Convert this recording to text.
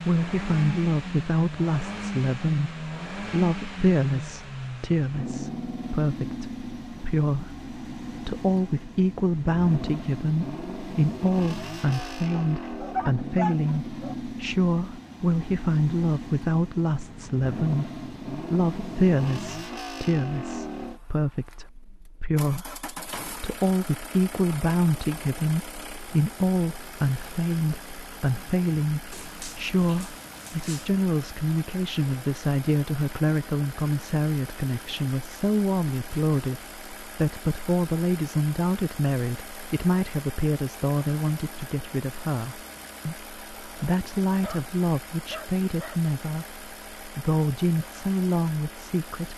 Where we find love without lust's leaven, love fearless, tearless, perfect, pure, to all with equal bounty given, in all unfeigned, unfailing, sure will he find love without lust's leaven, love fearless, tearless, perfect, pure, to all with equal bounty given, in all unfeigned, unfailing, sure. Mrs. General's communication of this idea to her clerical and commissariat connection was so warmly applauded that but for the lady's undoubted merit it might have appeared as though they wanted to get rid of her. That light of love which fadeth never, though dimmed so long with secret